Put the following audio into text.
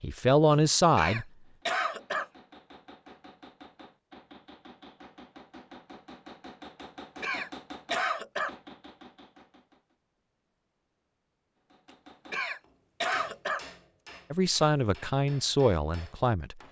He fell on his side, every sign of a kind soil and climate.